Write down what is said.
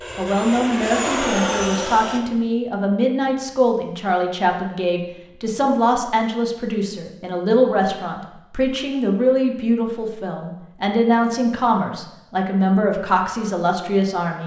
A well-known American painter was talking to me of a midnight scolding Charlie Chaplin gave to some Los Angeles producer in a little restaurant, preaching the really beautiful film and denouncing commerce like a member of Coxey's illustrious army.